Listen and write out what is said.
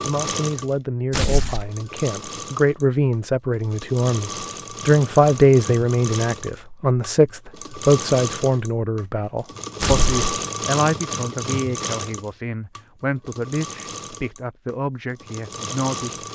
Demosthenes led them near to Olpae and encamped, a great ravine separating the two armies. During 5 days they remained inactive. On the 6th, both sides formed an order of battle. Posse, alighted from the vehicle he was in, went to the ditch, picked up the object he had noticed,